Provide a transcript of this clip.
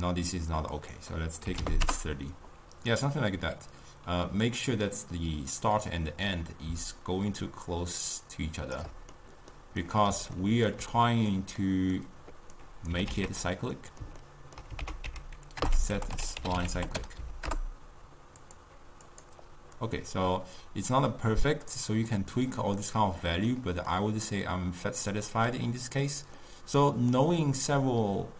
Now this is not okay, so let's take this 30. Yeah, something like that. Make sure that the start and the end is going to close to each other, because we are trying to make it cyclic. Set spline cyclic. Okay, so it's not a perfect, so you can tweak all this kind of value, but I would say I'm satisfied in this case. So knowing several